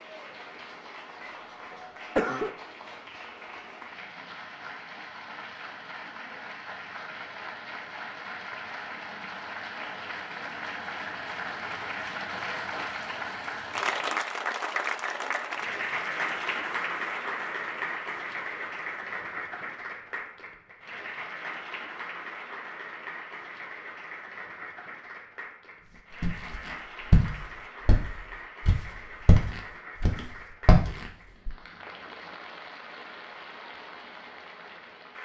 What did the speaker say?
(no speech)